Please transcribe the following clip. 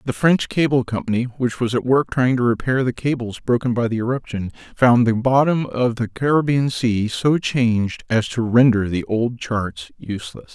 The French cable company, which was at work trying to repair the cables broken by the eruption, found the bottom of the Caribbean Sea so changed as to render the old charts useless.